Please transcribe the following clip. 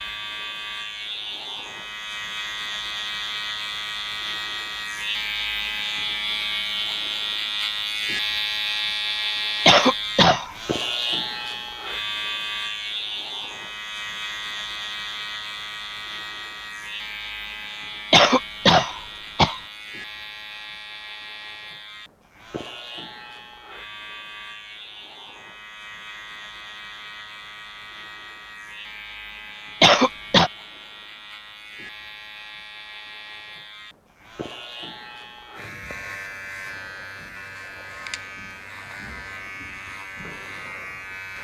(no speech)